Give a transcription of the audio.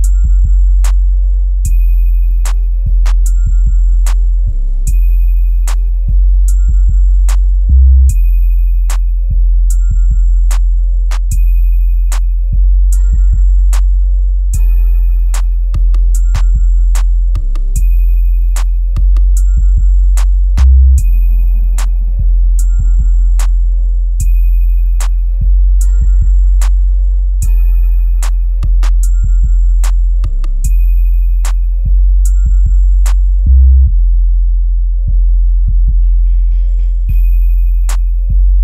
(no speech)